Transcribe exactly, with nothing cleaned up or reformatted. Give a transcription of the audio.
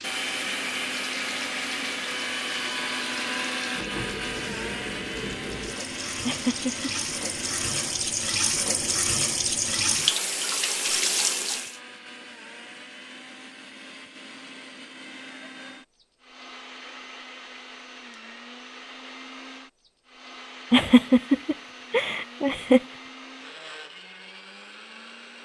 (no speech)